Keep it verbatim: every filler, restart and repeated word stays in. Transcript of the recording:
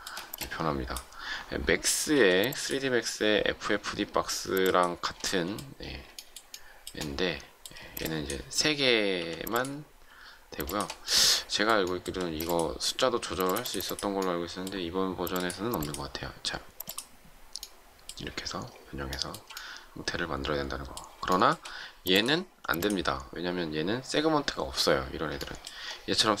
변화입니다. 맥스의 쓰리디 맥스의 에프에프디 박스랑 같은 네, 인데 얘는 이제 세 개만 되고요. 제가 알고 있기로는 이거 숫자도 조절할 수 있었던 걸로 알고 있었는데 이번 버전에서는 없는 것 같아요. 자, 이렇게 해서 변형해서 형태를 만들어야 된다는 거. 그러나 얘는 안 됩니다. 왜냐면 얘는 세그먼트가 없어요. 이런 애들은 얘처럼